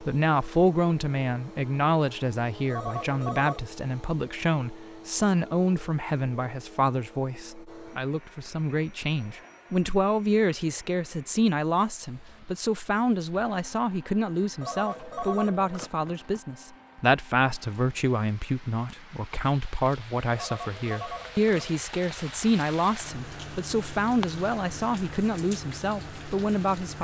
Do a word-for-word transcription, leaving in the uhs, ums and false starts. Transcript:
but now full grown to man, acknowledged as I hear by John the Baptist, and in public shown, Son owned from heaven by his Father's voice, I looked for some great change. When twelve years he scarce had seen, I lost him, but so found as well I saw he could not lose himself, but went about his Father's business. That fast to virtue I impute not, or count part of what I suffer here. Years he scarce had seen, I lost him, but so found as well I saw he could not lose himself, but went about his